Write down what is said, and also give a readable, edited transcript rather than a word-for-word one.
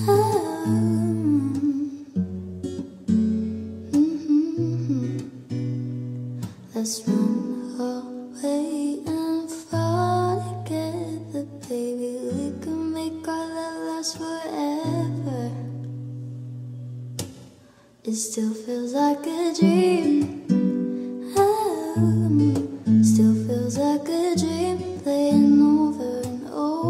Let's run away and fall together, baby. We can make our love last forever. It still feels like a dream. Still feels like a dream playing over and over.